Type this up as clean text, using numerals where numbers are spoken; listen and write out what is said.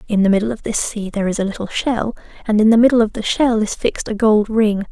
In the middle of this sea there is a little shell, and in the middle of the shell is fixed a gold ring,